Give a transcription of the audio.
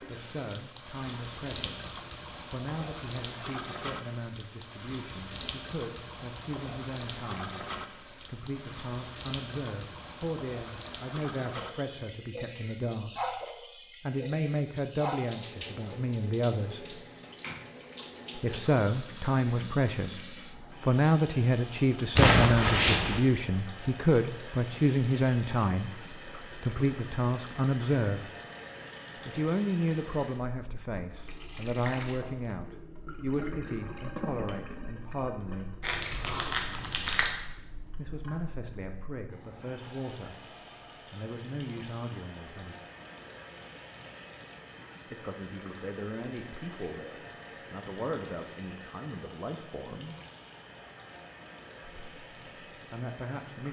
But so, time was precious, for now that he had achieved a certain amount of distribution, he could, just using his own time, complete the task unobserved. Poor dear, I've no doubt it frets her to be kept in the dark, and it may make her doubly anxious about me and the others. If so, time was precious, for now that he had achieved a certain amount of distribution, he could, by choosing his own time, complete the task unobserved. If you only knew the problem I have to face, and that I am working out, you would pity and tolerate and pardon me. This was manifestly a prig of the first water, and there was no use arguing with him. It's because people say there are any people there, not worried about any kind of life form. And that perhaps